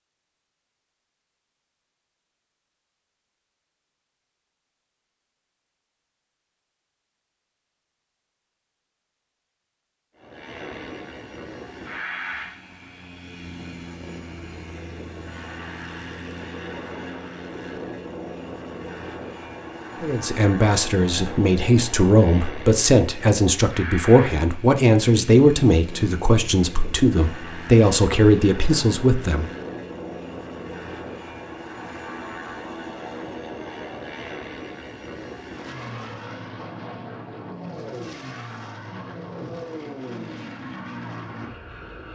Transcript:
Herod's ambassadors made haste to Rome, but sent, as instructed beforehand, what answers they were to make to the questions put to them. They also carried the epistles with them.